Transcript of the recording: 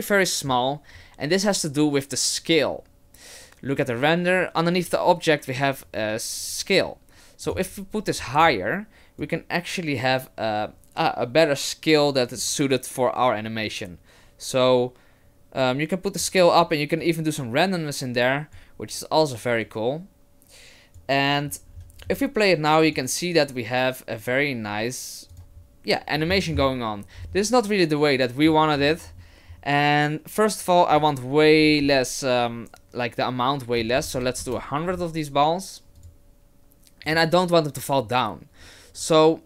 very small, and this has to do with the scale. Look at the render. Underneath the object we have a scale. So if we put this higher, we can actually have a better scale that is suited for our animation. So you can put the scale up, and you can even do some randomness in there, which is also very cool. And if we play it now, you can see that we have a very nice animation going on. This is not really the way that we wanted it. And first of all, I want way less, like the amount way less. So let's do 100 of these balls. And I don't want them to fall down. So